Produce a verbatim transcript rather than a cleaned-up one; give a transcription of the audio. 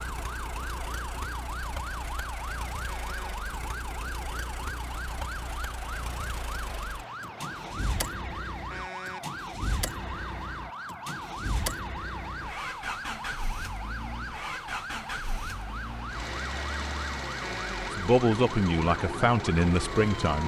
Bubbles up in you like a fountain in the springtime.